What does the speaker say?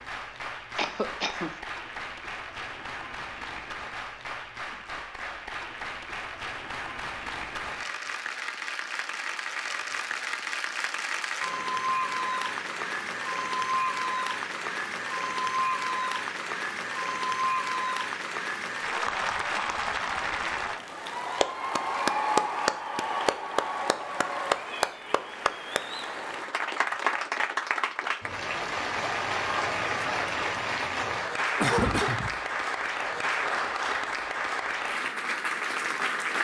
(no speech)